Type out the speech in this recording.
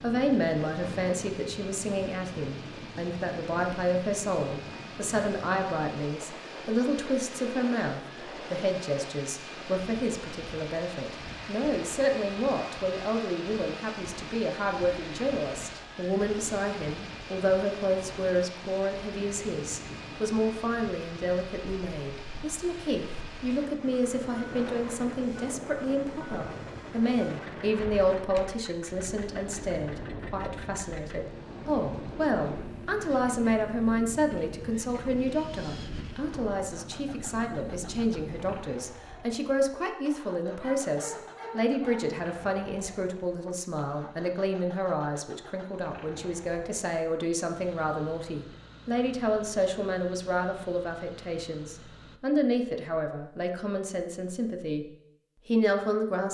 A vain man might have fancied that she was singing at him, and that the byplay of her song, the sudden eye brightenings, the little twists of her mouth, the head gestures, were for his particular benefit. No, certainly not, when an elderly woman happens to be a hard-working journalist. The woman beside him, although her clothes were as poor and heavy as his, was more finely and delicately made. "Mr. O'Keefe, you look at me as if I had been doing something desperately improper." The men, even the old politicians, listened and stared, quite fascinated. "Oh, well, Aunt Eliza made up her mind suddenly to consult her new doctor. Aunt Eliza's chief excitement is changing her doctors, and she grows quite youthful in the process." Lady Bridget had a funny, inscrutable little smile, and a gleam in her eyes which crinkled up when she was going to say or do something rather naughty. Lady Tallont's social manner was rather full of affectations. Underneath it, however, lay common sense and sympathy. He knelt on the grass